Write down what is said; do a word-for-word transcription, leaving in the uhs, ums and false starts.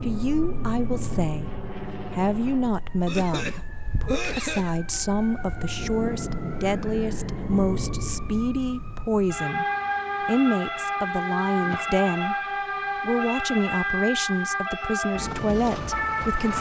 To you I will say, have you not, Madame, put aside some of the surest, deadliest, most speedy poison? Inmates of the Lion's Den were watching the operations of the prisoner's toilette with